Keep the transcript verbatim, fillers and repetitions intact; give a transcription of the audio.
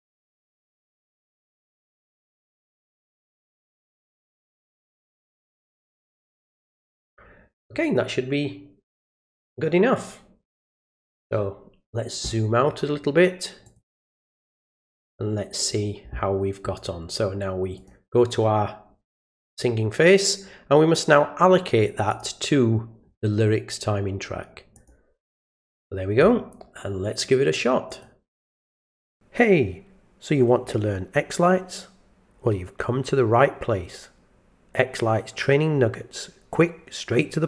Okay, that should be good enough. So let's zoom out a little bit and let's see how we've got on. So now we go to our singing face and we must now allocate that to the lyrics timing track. So there we go, and let's give it a shot. Hey, so you want to learn X-Lights? Well, you've come to the right place. X-Lights Training Nuggets. Quick, straight to the